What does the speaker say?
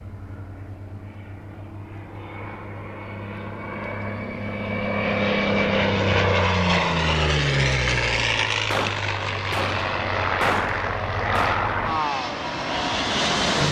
(no speech)